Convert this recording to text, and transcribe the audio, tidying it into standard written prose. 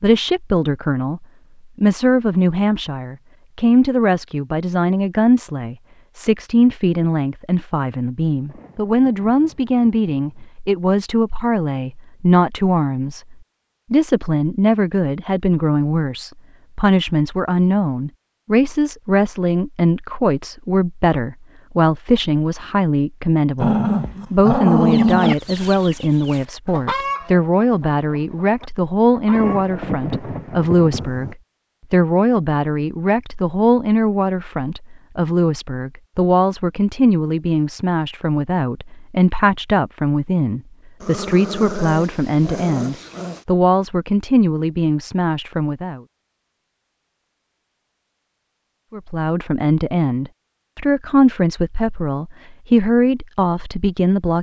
But a shipbuilder colonel, Meserve of New Hampshire, came to the rescue by designing a gun sleigh 16 feet in length and 5 in the beam. But when the drums began beating, it was to a parley, not to arms. Discipline, never good, had been growing worse. Punishments were unknown. Races, wrestling, and quoits were better, while fishing was highly commendable, both in the way of diet as well as in the way of sport. Their Royal Battery wrecked the whole inner waterfront of Louisbourg. The walls were continually being smashed from without and patched up from within. The streets were plowed from end to end. The walls were continually being smashed from without. After a conference with Pepperrell, he hurried off to begin the blockade.